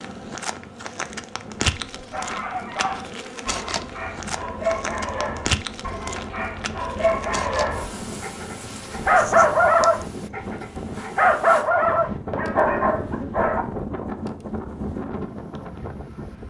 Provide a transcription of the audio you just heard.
(no speech)